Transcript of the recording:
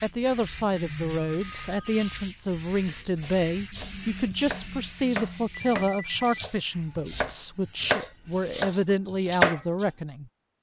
At the other side of the roads, at the entrance of Ringstead Bay, you could just perceive a flotilla of shark fishing boats, which were evidently out of the reckoning.